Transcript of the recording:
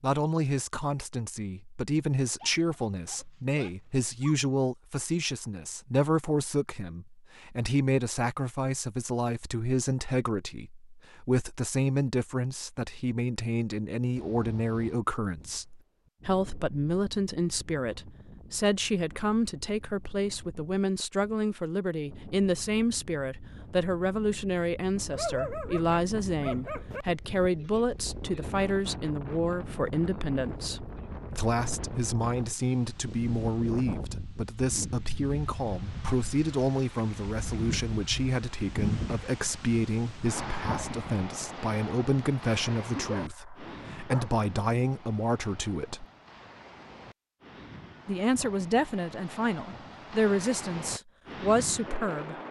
Not only his constancy, but even his cheerfulness, nay, his usual facetiousness, never forsook him, and he made a sacrifice of his life to his integrity, with the same indifference that he maintained in any ordinary occurrence. Health, but militant in spirit, said she had come to take her place with the women struggling for liberty in the same spirit that her revolutionary ancestor, Eliza Zane, had carried bullets to the fighters in the War for Independence. At last his mind seemed to be more relieved, but this appearing calm proceeded only from the resolution which he had taken of expiating his past offense by an open confession of the truth, and by dying a martyr to it. The answer was definite and final. Their resistance was superb.